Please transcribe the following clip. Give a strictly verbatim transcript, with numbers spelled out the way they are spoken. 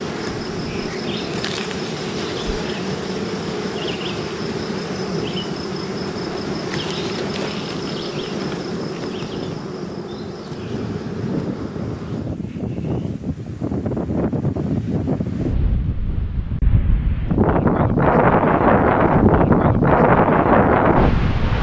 Hermano, principalmente, hermano, principalmente